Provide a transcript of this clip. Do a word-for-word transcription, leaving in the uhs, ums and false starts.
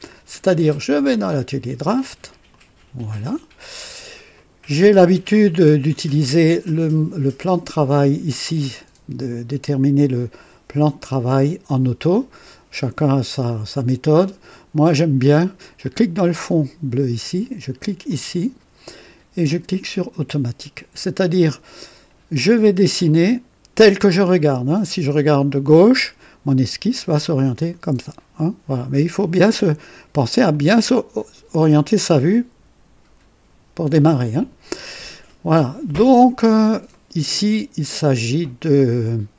C'est-à-dire, je vais dans l'atelier draft, voilà. J'ai l'habitude d'utiliser le, le plan de travail ici, de déterminer le plan de travail en auto. Chacun a sa, sa méthode. Moi, j'aime bien. Je clique dans le fond bleu ici, je clique ici et je clique sur automatique. C'est-à-dire, je vais dessiner tel que je regarde. Hein. Si je regarde de gauche, mon esquisse va s'orienter comme ça. Hein. Voilà. Mais il faut bien se penser à bien orienter sa vue pour démarrer. Hein. Voilà. Donc, euh, ici, il s'agit de